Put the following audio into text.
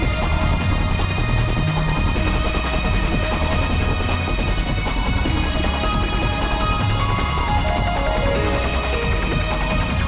(no speech)